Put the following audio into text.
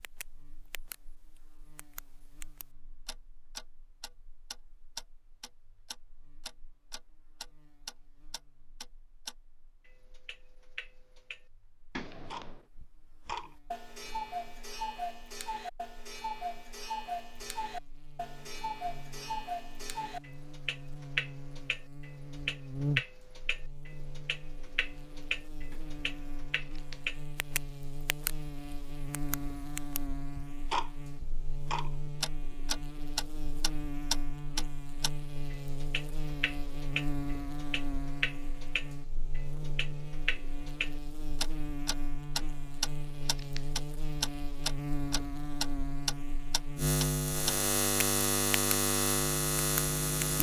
(no speech)